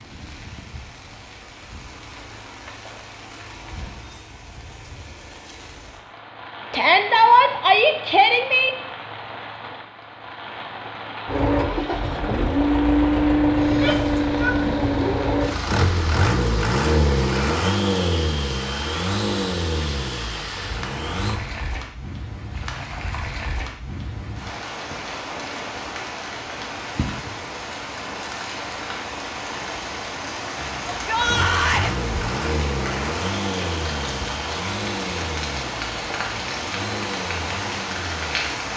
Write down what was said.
$10? Are you kidding me?